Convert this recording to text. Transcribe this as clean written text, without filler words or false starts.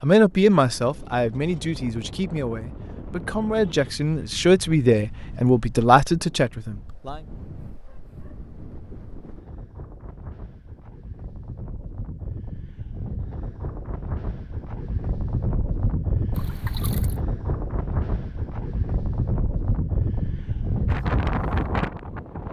I may not be in myself, I have many duties which keep me away, but Comrade Jackson is sure to be there, and will be delighted to chat with him.